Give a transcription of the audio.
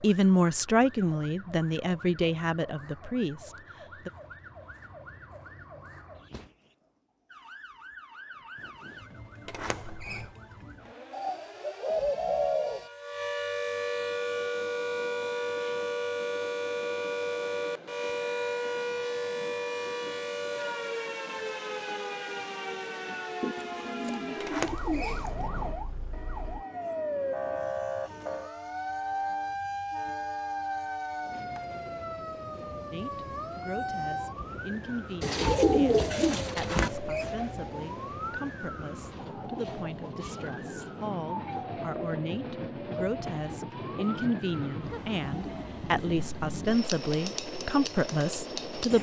Even more strikingly than the everyday habit of the priest, grotesque, inconvenient, and, at least ostensibly, comfortless to the point of distress. All are ornate, grotesque, inconvenient, and, at least ostensibly, comfortless to the